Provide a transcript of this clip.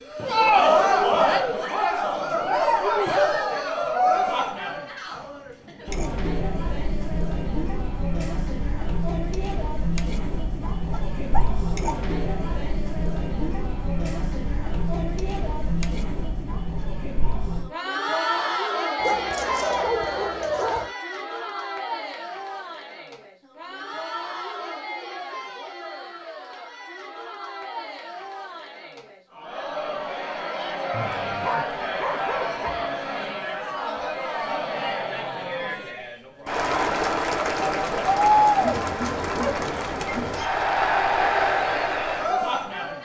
(no speech)